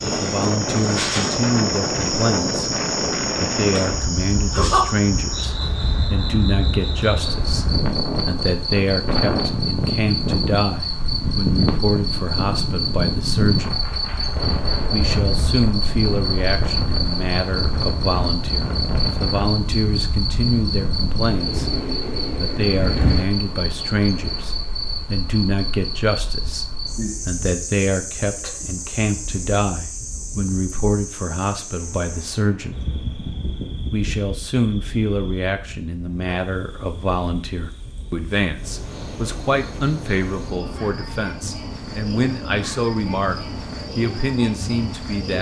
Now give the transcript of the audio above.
The volunteers continue their complaints that they are commanded by strangers and do not get justice, and that they are kept in camp to die when reported for hospital by the surgeon. We shall soon feel a reaction in the matter of volunteering. If the volunteers continue their complaints that they are commanded by strangers and do not get justice, and that they are kept in camp to die when reported for hospital by the surgeon, we shall soon feel a reaction in the matter of volunteering. Advance was quite unfavorable for defense, and when ISO remarked, the opinion seemed to be that